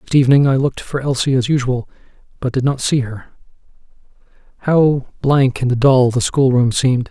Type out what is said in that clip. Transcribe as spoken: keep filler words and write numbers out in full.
That evening I looked for Elsie as usual, but did not see her. How blank and dull the schoolroom seemed.